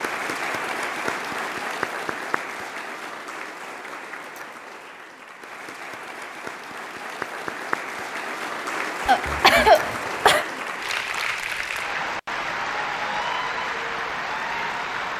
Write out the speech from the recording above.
(no speech)